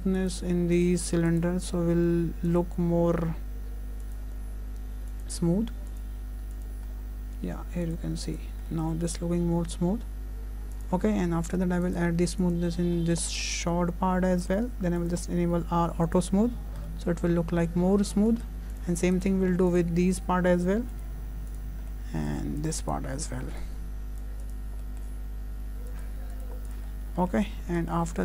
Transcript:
in the cylinder, so will look more smooth. Yeah, here you can see now this looking more smooth. Okay, and after that I will add the smoothness in this short part as well. Then I will just enable our auto smooth, so it will look like more smooth, and same thing we'll do with these part as well and this part as well. Okay, and after